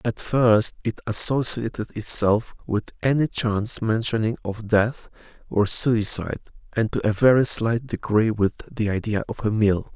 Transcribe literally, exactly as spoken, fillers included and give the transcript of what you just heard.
At first, it associated itself with any chance mentioning of death or suicide, and to a very slight degree with the idea of a meal.